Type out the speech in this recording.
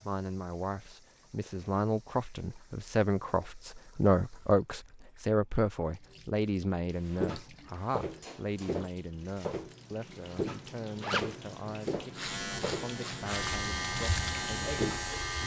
Mine and my wife's, Mrs. Lionel Crofton, of 7 Crofts, No. Oaks, Sarah Purfoy, lady's maid and nurse, lady's maid and nurse, left her, and she turned, and with her eyes fixed on the convict barricade, wept and begged.